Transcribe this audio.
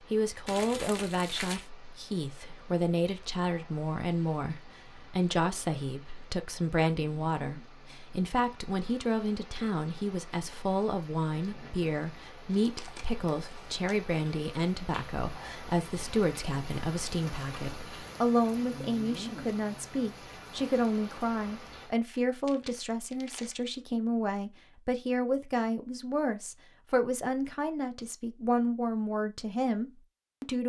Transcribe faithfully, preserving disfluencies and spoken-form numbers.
He was called over Bagshot Heath, where the native chattered more and more, and Josh Sahib took some brandy and water. In fact, when he drove into town, he was as full of wine, beer, meat, pickles, cherry brandy, and tobacco as the steward's cabin of a steam packet. Alone with Amy, she could not speak. She could only cry, and fearful of distressing her sister, she came away. But here with Guy it was worse, for it was unkind not to speak one warm word to him. Due to